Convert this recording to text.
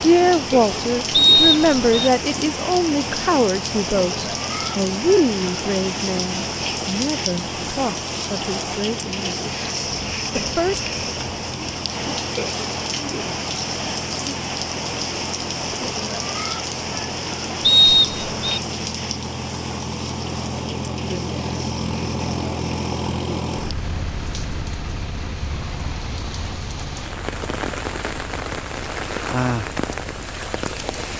Dear Walter, remember that it is only cowards who boast. A really brave man never talks of his bravery. The first